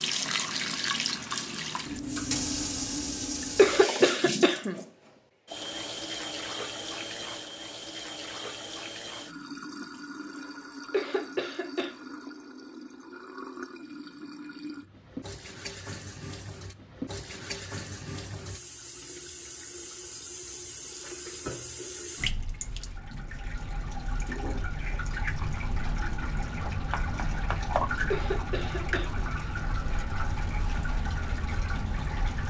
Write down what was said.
(no speech)